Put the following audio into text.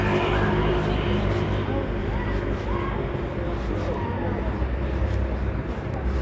(no speech)